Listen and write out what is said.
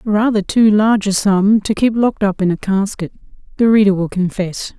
Rather too large a sum to keep locked up in a casket, the reader will confess.